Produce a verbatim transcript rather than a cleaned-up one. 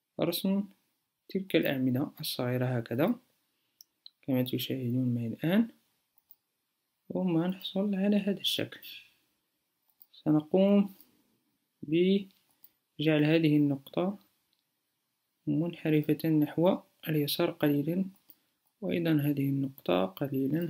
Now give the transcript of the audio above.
رسم تلك الأعمدة الصغيرة هكذا كما تشاهدون معي الآن، ثم نحصل على هذا الشكل. سنقوم بجعل هذه النقطة منحرفة نحو اليسار قليلا، وأيضا هذه النقطة قليلا